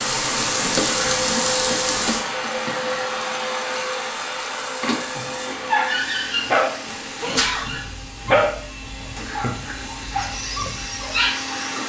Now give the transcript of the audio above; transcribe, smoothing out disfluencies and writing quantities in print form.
(no speech)